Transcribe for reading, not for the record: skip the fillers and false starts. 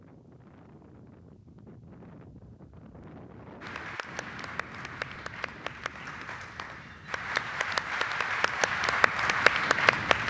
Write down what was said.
(no speech)